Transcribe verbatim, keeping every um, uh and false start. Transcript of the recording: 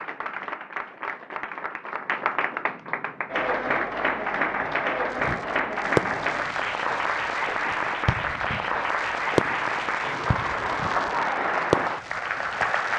(no speech)